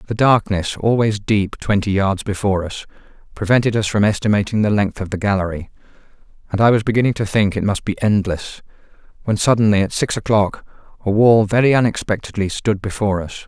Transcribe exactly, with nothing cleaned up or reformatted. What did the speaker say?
The darkness, always deep twenty yards before us, prevented us from estimating the length of the gallery, and I was beginning to think it must be endless, when suddenly at six o'clock a wall very unexpectedly stood before us.